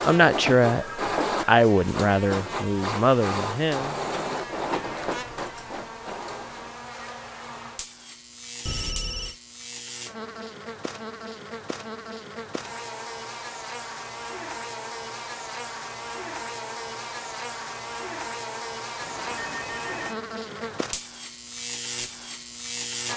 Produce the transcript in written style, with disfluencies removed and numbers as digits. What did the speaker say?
I'm not sure I wouldn't rather lose Mother than him.